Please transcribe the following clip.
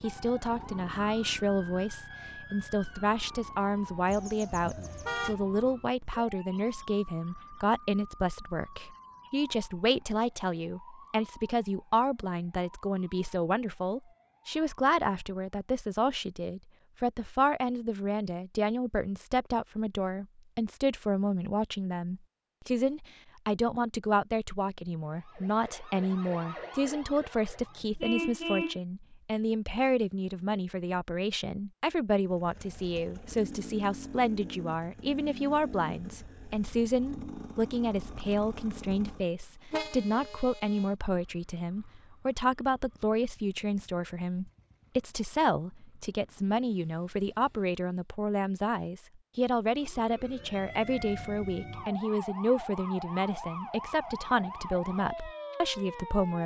He still talked in a high, shrill voice, and still thrashed his arms wildly about, till the little white powder the nurse gave him got in its blessed work. "You just wait till I tell you. And it's because you are blind that it's going to be so wonderful." She was glad afterward that this is all she did, for at the far end of the veranda Daniel Burton stepped out from a door and stood for a moment watching them. "Susan, I don't want to go out there to walk any more. Not any more." Susan told first of Keith and his misfortune, and the imperative need of money for the operation. "Everybody will want to see you, so as to see how splendid you are, even if you are blind." And Susan, looking at his pale, constrained face, did not quote any more poetry to him, or talk about the glorious future in store for him. "It's to sell, to get some money, you know, for the operator on the poor lamb's eyes." He had already sat up in a chair every day for a week, and he was in no further need of medicine, except a tonic to build him up, especially if the poem were